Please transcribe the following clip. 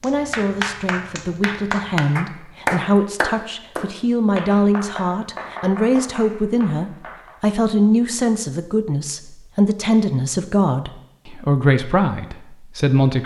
When I saw the strength of the weak little hand, and how its touch could heal my darling's heart and raised hope within her, I felt a new sense of the goodness and the tenderness of God. Or great pride, said Monte